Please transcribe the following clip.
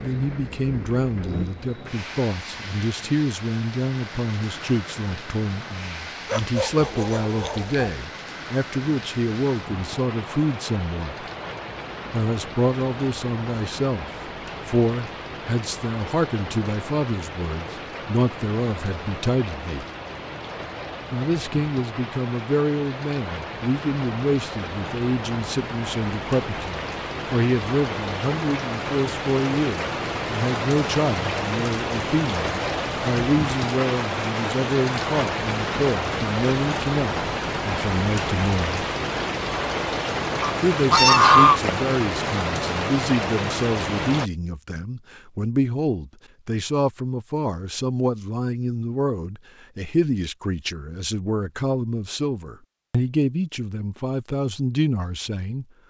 Then he became drowned in the depth of thoughts, and his tears ran down upon his cheeks like torrent rain. And he slept a while of the day, after which he awoke and sought of food somewhat. Thou hast brought all this on thyself, for, hadst thou hearkened to thy father's words, naught thereof had betided thee. Now this king was become a very old man, weakened and wasted with age and sickness and decrepitude, for he had lived 180 years, and had no child, nor a female, by reason whereof he was ever in caught and toil from morning to night, and from night to morning. Here they found fruits of various kinds, and busied themselves with eating of them, when behold, they saw from afar, somewhat lying in the road, a hideous creature, as it were a column of silver. And he gave each of them 5,000 dinars, saying,